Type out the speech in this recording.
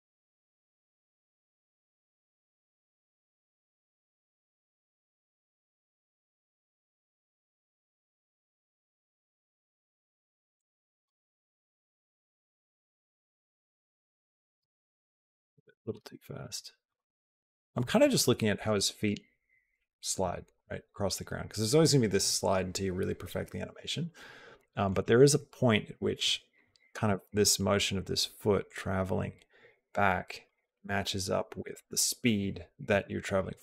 A little too fast. I'm kind of just looking at how his feet slide right across the ground, because there's always going to be this slide until you really perfect the animation. But there is a point at which kind of this motion of this foot traveling back matches up with the speed that you're traveling